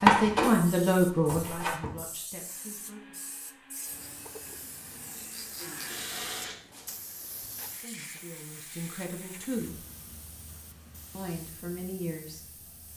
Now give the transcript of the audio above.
As they climb the low broad rising blotch steps, things are almost incredible too. Blind for many years.